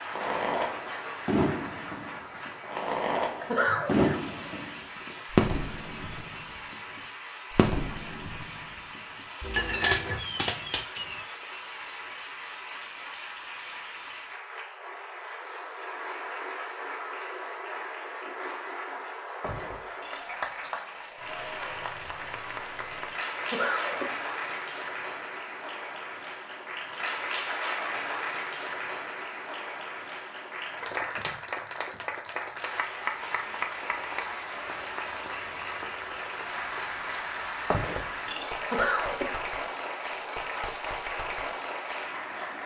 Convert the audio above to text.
(no speech)